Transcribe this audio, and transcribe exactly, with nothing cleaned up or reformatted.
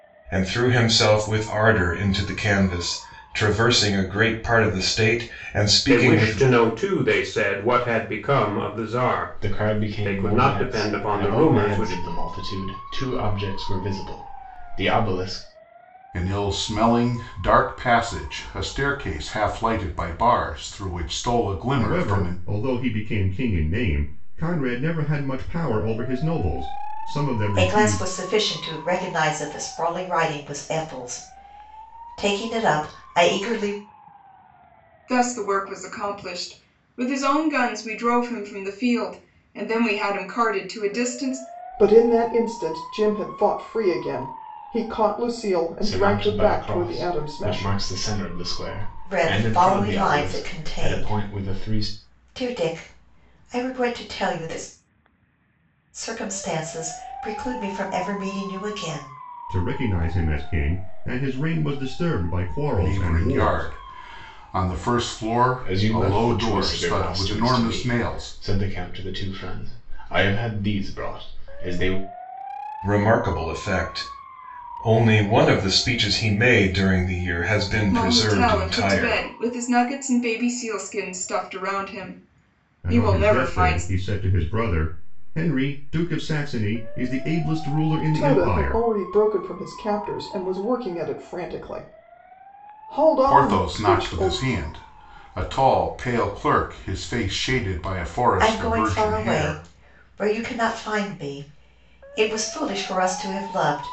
and threw himself with ardor into the canvass, traversing a great part of the state, and speaking. They wished with... to know, too, they said, what had become of the Tsar. The crowd became They could not dense, depend upon the rumors which... of the multitude, two objects were visible. The obelisk, an ill-smelling, dark passage, a staircase half-lighted by bars, through which stole a glimmer However, from an... although he became king in name, Conrad never had much power over his nobles. Some of them... A refused... glance was sufficient to recognize that the sprawling writing was Ethel's. Taking it up, I eagerly... Thus the work was accomplished. With his own guns we drove him from the field, and then we had him carted to a distance. But in that instant, Jim had fought free again. He caught Lucille and dragged her back toward the atom smasher. Which marks the center of the square. Read the following lines it contained. At a point with the three... Dear Dick, I regret to tell you that circumstances preclude me from ever meeting you again. To recognize him as king, and his reign was disturbed by quarrels and wars. Yard. On the first floor, As you a low door studded with enormous nails, said the Count to the two friends. I have had these brought, as they... Remarkable effect. Only one of the speeches he made during the year has been Mom preserved entire. Put to bed, with his nuggets and baby sealskins stuffed around him. And he will never find... He said to his brother, Henry, Duke of Saxony, is the ablest ruler in the Toto Empire. Had already broken from his captors and was working at it frantically. Hold on! Porthos notched with his hand. A tall, pale clerk, his face shaded by a forest of virgin hair. I'm going far away, where you cannot find me. It was foolish for us to have loved.